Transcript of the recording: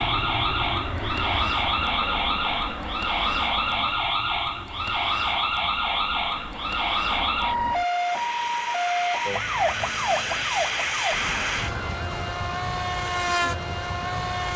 (no speech)